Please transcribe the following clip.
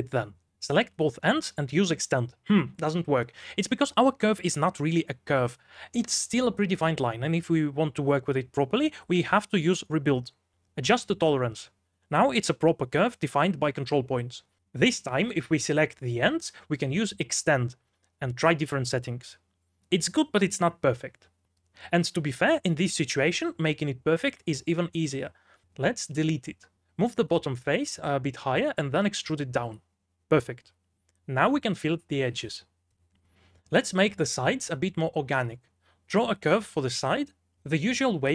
then. Select both ends and use extend. Doesn't work. It's because our curve is not really a curve. It's still a predefined line, and if we want to work with it properly, we have to use rebuild. Adjust the tolerance. Now it's a proper curve defined by control points. This time, if we select the ends, we can use extend and try different settings. It's good, but it's not perfect. And to be fair, in this situation, making it perfect is even easier. Let's delete it. Move the bottom face a bit higher and then extrude it down. Perfect. Now we can fillet the edges. Let's make the sides a bit more organic. Draw a curve for the side, the usual way